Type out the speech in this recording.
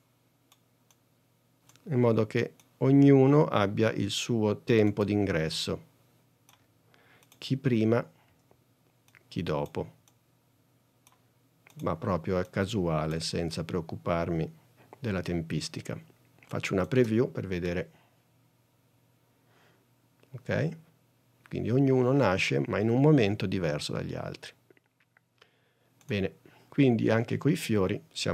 in modo che ognuno abbia il suo tempo d'ingresso, chi prima, chi dopo, ma proprio è casuale, senza preoccuparmi della tempistica. Faccio una preview per vedere. Ok? Quindi ognuno nasce ma in un momento diverso dagli altri. Bene, quindi anche coi fiori siamo